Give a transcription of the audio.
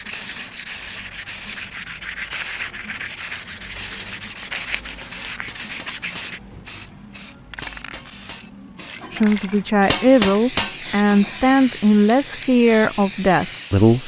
Which are evil and stand in less fear of death. Little